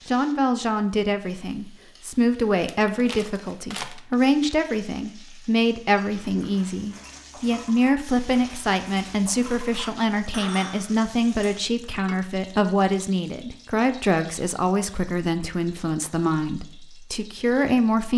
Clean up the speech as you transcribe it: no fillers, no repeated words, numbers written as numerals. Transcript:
Jean Valjean did everything, smoothed away every difficulty, arranged everything, made everything easy. Yet mere flippant excitement and superficial entertainment is nothing but a cheap counterfeit of what is needed. Prescribed drugs is always quicker than to influence the mind. To cure a morphine